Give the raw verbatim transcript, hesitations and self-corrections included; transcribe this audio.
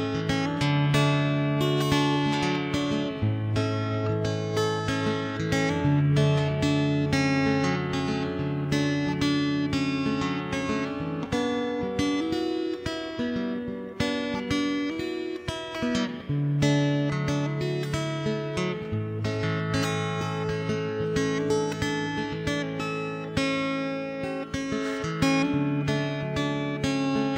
(no speech)